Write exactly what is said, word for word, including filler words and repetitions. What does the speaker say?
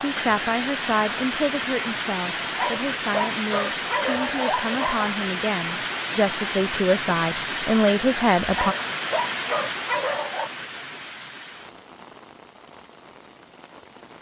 He sat by her side until the curtain fell, but his silent mood seemed to have come upon him again, majestically to her side, and laid his head upon